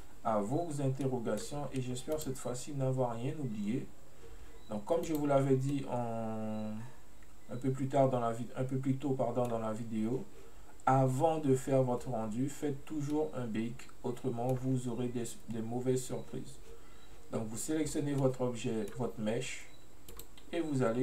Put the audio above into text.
à vos interrogations et j'espère cette fois-ci n'avoir rien oublié. Donc comme je vous l'avais dit un peu plus tôt dans la vidéo, avant de faire votre rendu, faites toujours un bake, autrement vous aurez des mauvaises surprises. Donc vous sélectionnez votre objet, votre mèche, et vous allez